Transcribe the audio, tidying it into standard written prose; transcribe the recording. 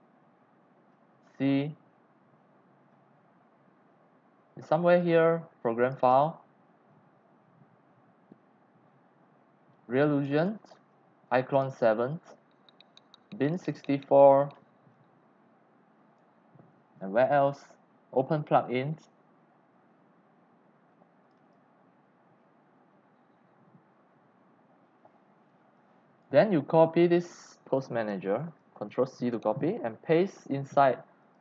C, somewhere here, program file, Reallusion, iClone 7, bin64, and where else? Open plugins, then you copy this post manager, Ctrl C to copy, and paste inside